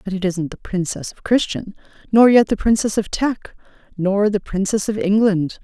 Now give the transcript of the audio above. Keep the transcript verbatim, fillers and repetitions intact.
But it isn't the Princess of Christian, nor yet the Princess of Teck, nor the Princess of England,